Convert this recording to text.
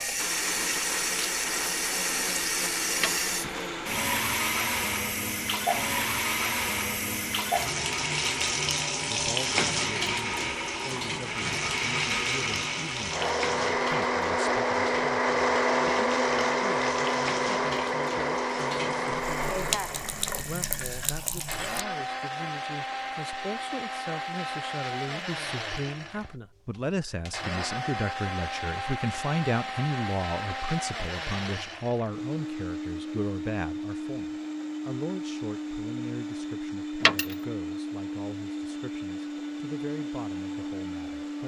Wherefore, that which powers divinity must also itself necessarily be supreme happener. But let us ask in this introductory lecture if we can find out any law or principle upon which all our own characters, good or bad, are formed. Our Lord's short preliminary description of Plato goes, like all his descriptions, to the very bottom of the whole matter.